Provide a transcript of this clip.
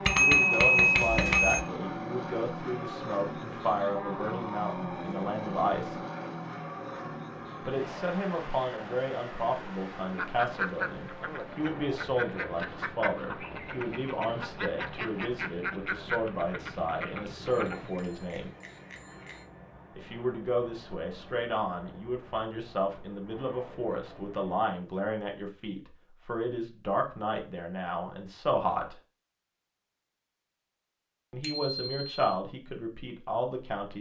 You would go this line exactly. You would go through the smoke and fire over burning mountain in the land of ice. But it set him upon a very unprofitable kind of castle building. He would be a soldier like his father. He would leave Armstead to revisit it with a sword by his side and a sir before his name. If you were to go this way, straight on, you would find yourself in the middle of a forest with a lion glaring at your feet, for it is dark night there now, and so hot. When he was a mere child, he could repeat all the counties